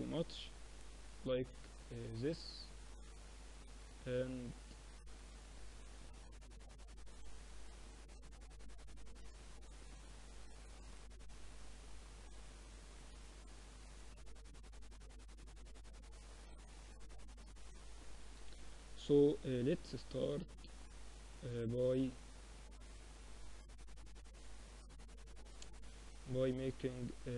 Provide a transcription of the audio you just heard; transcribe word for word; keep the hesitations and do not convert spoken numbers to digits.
much like uh, this, and so uh, let's start uh, by by making uh,